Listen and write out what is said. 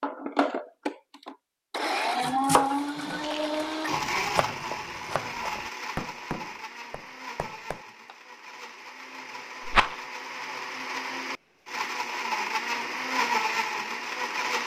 (no speech)